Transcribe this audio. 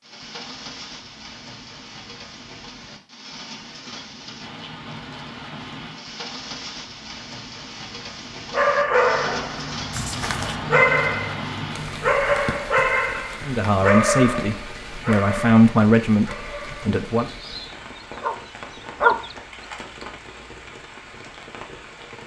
Kandahar in safety, where I found my regiment, and at once